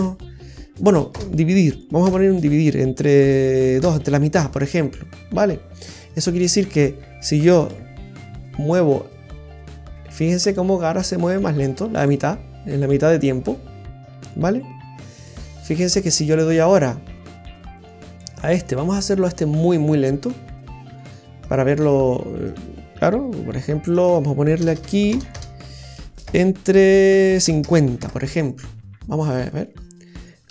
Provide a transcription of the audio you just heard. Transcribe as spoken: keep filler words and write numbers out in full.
Bueno, dividir, vamos a poner un dividir entre dos, entre la mitad, por ejemplo, ¿vale? Eso quiere decir que si yo muevo, fíjense cómo Gara se mueve más lento, la mitad, en la mitad de tiempo, ¿vale? Fíjense que si yo le doy ahora a este, vamos a hacerlo a este muy muy lento, para verlo claro, por ejemplo, vamos a ponerle aquí entre cincuenta, por ejemplo, vamos a ver, a ver.